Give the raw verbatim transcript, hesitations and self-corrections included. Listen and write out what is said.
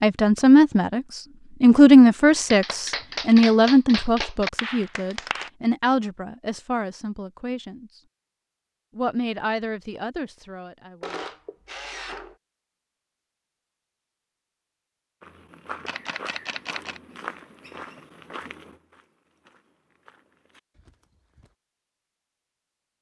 I've done some mathematics, including the first six and the eleventh and twelfth books of Euclid, and algebra as far as simple equations. What made either of the others throw it, I wonder?